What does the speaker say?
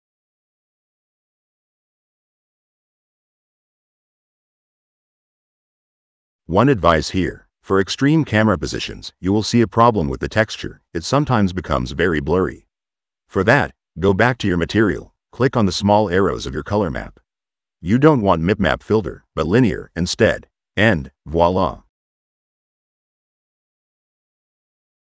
One advice here: for extreme camera positions, you will see a problem with the texture. It sometimes becomes very blurry. For that, go back to your material, click on the small arrows of your color map. You don't want mipmap filter, but linear instead, and voila!